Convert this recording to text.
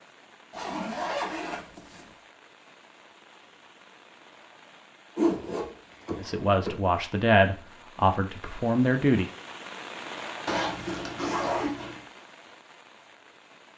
As it was to wash the dead, offered to perform their duty.